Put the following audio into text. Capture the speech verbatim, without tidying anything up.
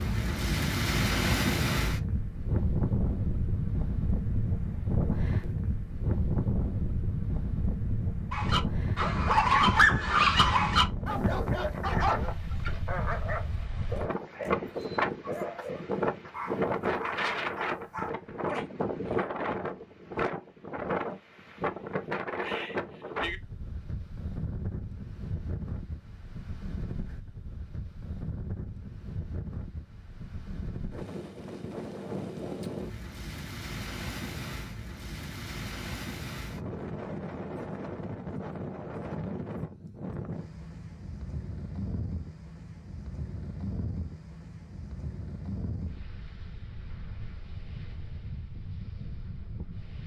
(no speech)